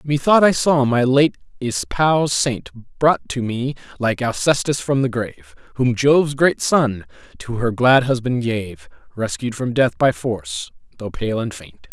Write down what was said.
Methought I saw my late espoused saint brought to me like Alcestis from the grave, whom Jove's great son to her glad husband gave, rescued from death by force, though pale and faint.